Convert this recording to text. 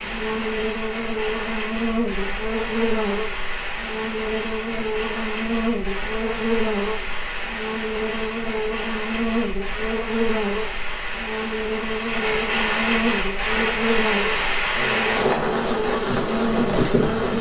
(no speech)